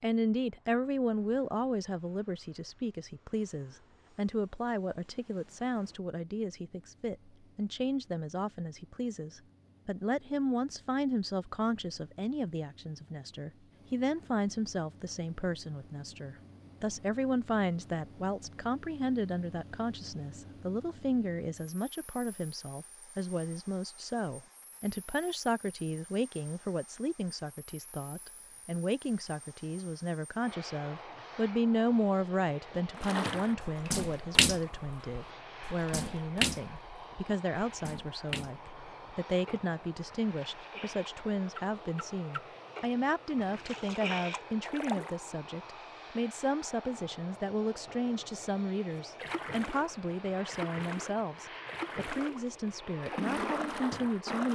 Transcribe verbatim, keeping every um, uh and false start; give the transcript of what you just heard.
And indeed, everyone will always have a liberty to speak as he pleases, and to apply what articulate sounds to what ideas he thinks fit, and change them as often as he pleases. But let him once find himself conscious of any of the actions of Nestor, he then finds himself the same person with Nestor. Thus everyone finds that, whilst comprehended under that consciousness, the little finger is as much a part of himself as what is most so. And to punish Socrates waking for what sleeping Socrates thought, and waking Socrates was never conscious of, would be no more of right than to punish one twin for what his brother twin did, whereof he knew nothing, because their outsides were so like, that they could not be distinguished, for such twins have been seen. I am apt enough to think I have, in treating of this subject, made some suppositions that will look strange to some readers, and possibly they are so in themselves. A pre-existent spirit, not having continued so many